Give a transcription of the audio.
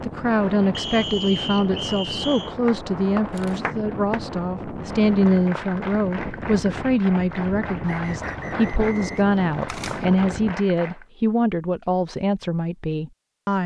The crowd unexpectedly found itself so close to the Emperor that Rostov, standing in the front row, was afraid he might be recognized. He pulled his gun out, and as he did, he wondered what Ulv's answer might be.